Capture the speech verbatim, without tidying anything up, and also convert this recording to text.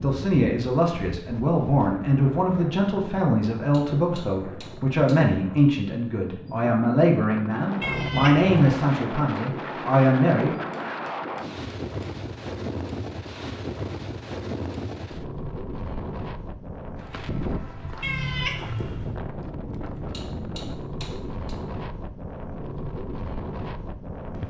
Dulcinea is illustrious and well born, and of one of the gentle families of El Toboso, which are many, ancient, and good. I am a labouring man. My name is Sancho Panza. I am married.